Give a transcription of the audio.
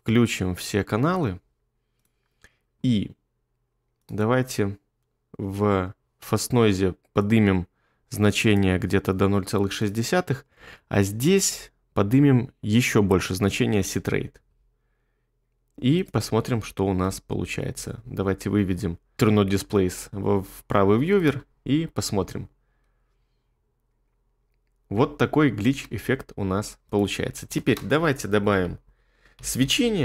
включим все каналы. И давайте в фастнойзе поднимем значение где-то до 0,6, а здесь поднимем еще больше значение seed-rate. И посмотрим, что у нас получается. Давайте выведем TrueNode Displays в правый вьювер и посмотрим. Вот такой глич-эффект у нас получается. Теперь давайте добавим свечение.